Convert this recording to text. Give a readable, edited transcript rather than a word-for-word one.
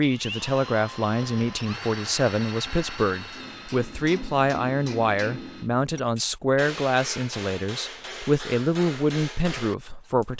reach of the telegraph lines in 1847 was Pittsburgh, with 3-ply iron wire mounted on square glass insulators, with a little wooden pent roof for protection.